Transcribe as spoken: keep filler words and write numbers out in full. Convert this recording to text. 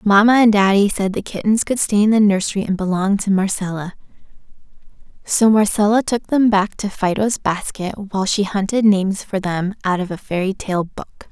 Mama and Daddy said the kittens could stay in the nursery and belong to Marcella. So Marcella took them back to Fido's basket while she hunted names for them out of a fairy tale book.